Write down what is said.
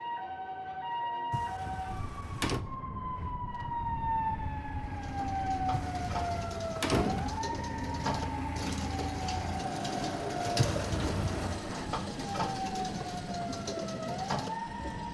(no speech)